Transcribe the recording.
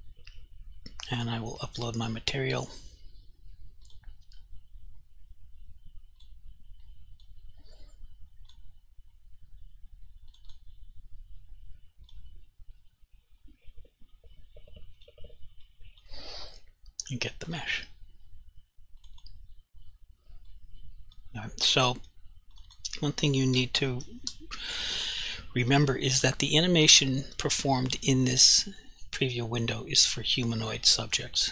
and I will upload my material. And get the mesh. So one thing you need to remember is that the animation performed in this preview window is for humanoid subjects.